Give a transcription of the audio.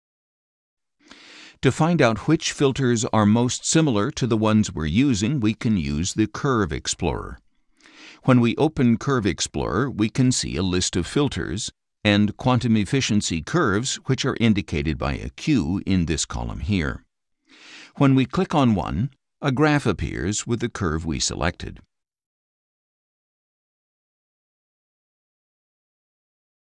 To find out which filters are most similar to the ones we're using, we can use the Curve Explorer. When we open Curve Explorer, we can see a list of filters and quantum efficiency curves, which are indicated by a Q in this column here. When we click on one, a graph appears with the curve we selected.